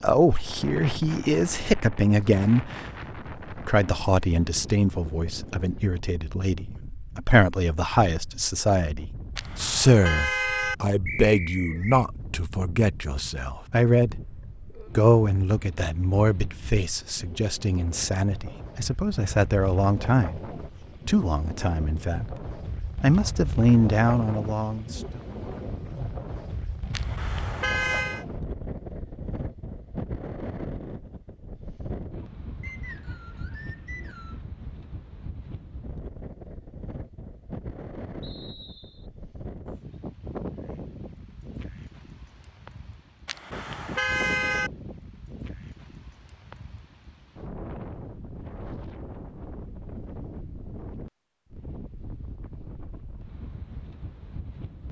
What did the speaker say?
"Oh, here he is hiccoughing again!" cried the haughty and disdainful voice of an irritated lady, apparently of the highest society. "Sir, I beg you not to forget yourself." I read, "Go and look at that morbid face suggesting insanity." I suppose I sat there a long time. Too long a time, in fact. I must have lain down on a long stone.